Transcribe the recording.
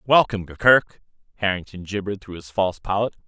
"Welcome, Gurgurk," Harrington gibbered through his false palate.